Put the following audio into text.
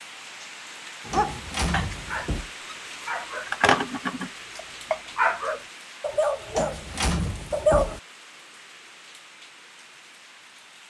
(no speech)